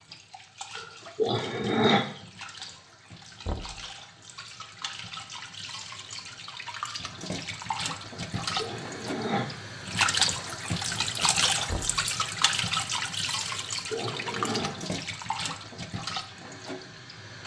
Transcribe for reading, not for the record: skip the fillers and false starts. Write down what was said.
(no speech)